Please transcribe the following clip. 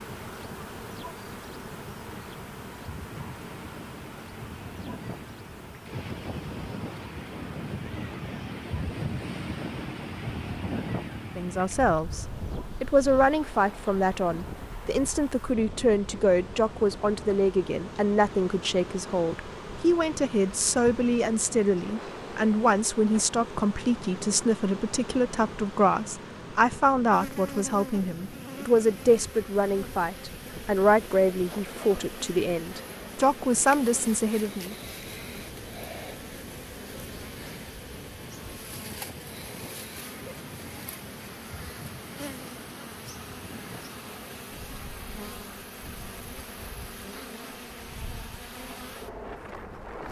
Ourselves. It was a running fight from that on. The instant the kudu turned to go, Jock was onto the leg again, and nothing could shake his hold. He went ahead soberly and steadily, and once when he stopped completely to sniff at a particular tuft of grass, I found out what was helping him. It was a desperate running fight, and right bravely he fought it to the end. Jock was some distance ahead of me.